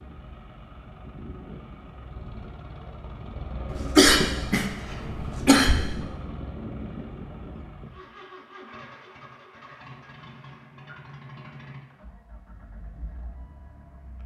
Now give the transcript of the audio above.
(no speech)